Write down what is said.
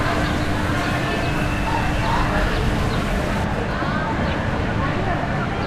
(no speech)